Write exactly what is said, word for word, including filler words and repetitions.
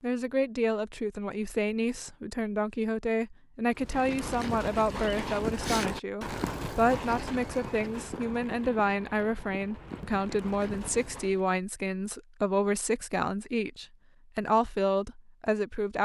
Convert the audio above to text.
There is a great deal of truth in what you say, niece, returned Don Quixote, and I could tell you somewhat about birth that would astonish you. But, not to mix up things, human and divine, I refrain, counted more than sixty wineskins of over six gallons each, and all filled, as it proved